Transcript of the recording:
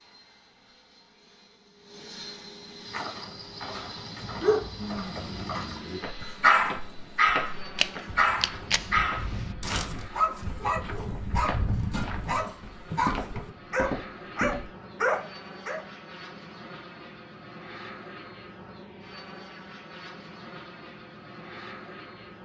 (no speech)